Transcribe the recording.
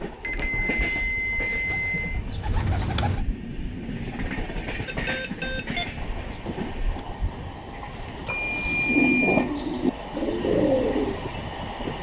(no speech)